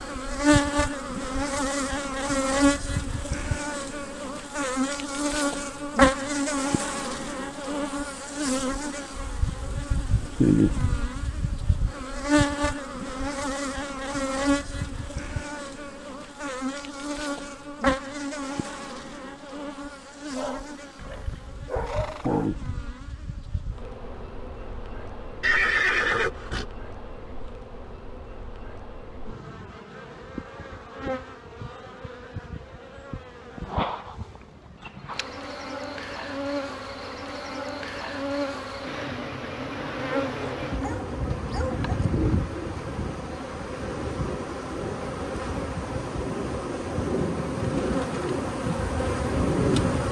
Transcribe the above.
(no speech)